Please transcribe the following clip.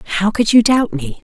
How could you doubt me?